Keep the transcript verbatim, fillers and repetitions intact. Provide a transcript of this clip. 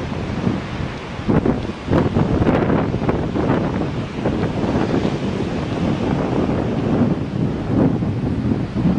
(no speech)